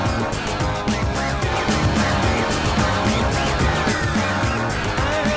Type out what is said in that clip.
(no speech)